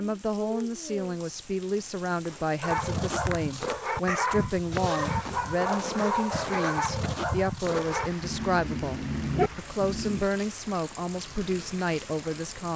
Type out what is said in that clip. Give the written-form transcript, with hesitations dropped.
of the hole in the ceiling was speedily surrounded by heads of the slain, whence dripping long, red and smoking streams. The uproar was indescribable. The close and burning smoke almost produced night over this calm.